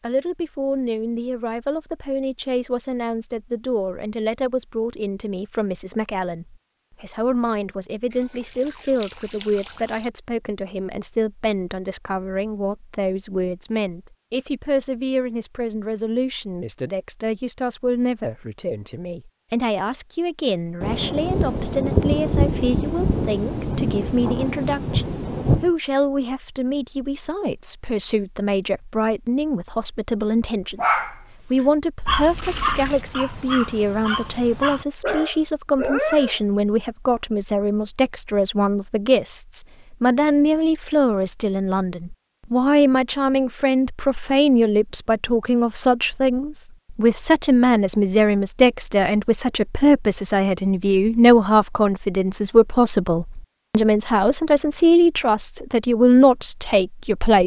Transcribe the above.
A little before noon the arrival of the pony chaise was announced at the door, and a letter was brought in to me from Mrs. Macallan. His whole mind was evidently still filled with the words that I had spoken to him, and still bent on discovering what those words meant. "If you persevere in his present resolution, Mr. Dexter, Eustace will never return to me. And I ask you again, rashly and obstinately as I fear you will think, to give me the introduction." "Who shall we have to meet you besides?" pursued the Major, brightening with hospitable intentions. "We want a perfect galaxy of beauty around the table as a species of compensation when we have got Miserrimus Dexter as one of the guests. Madame Mirlifleur is still in London." "Why, my charming friend, profane your lips by talking of such things? With such a man as Miserrimus Dexter, and with such a purpose as I had in view, no half-confidences were possible. Benjamin's house, and I sincerely trust that you will not take your place